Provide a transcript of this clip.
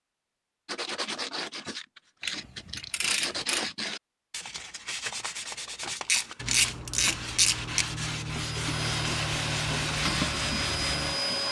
(no speech)